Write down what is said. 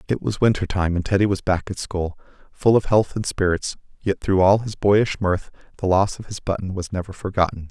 It was winter time, and Teddy was back at school, full of health and spirits, yet through all his boyish mirth, the loss of his button was never forgotten.